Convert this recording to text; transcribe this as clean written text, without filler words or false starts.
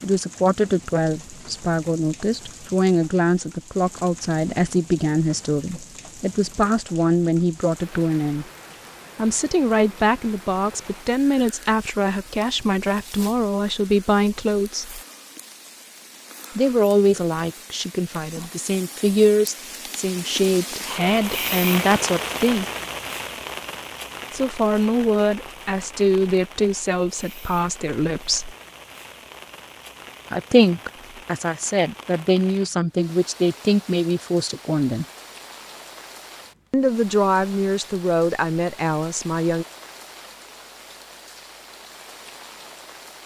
It was 1:45, Spargo noticed, throwing a glance at the clock outside as he began his story. It was past 1 when he brought it to an end. I'm sitting right back in the box, but 10 minutes after I have cashed my draft tomorrow, I shall be buying clothes. They were always alike, she confided. The same figures, same shaped head, and that sort of thing. So far, no word as to their two selves had passed their lips. I think, as I said, that they knew something which they think may be forced upon them. At the end of the drive nearest the road, I met Alice, my young